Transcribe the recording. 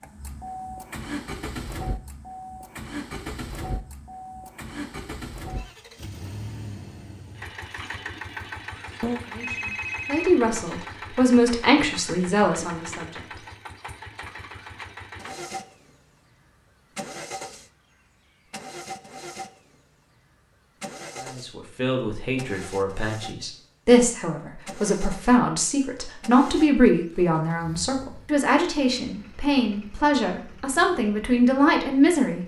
Lady Russell was most anxiously zealous on the subject. Eyes were filled with hatred for Apaches. This, however, was a profound secret, not to be breathed beyond their own circle. It was agitation, pain, pleasure, a something between delight and misery.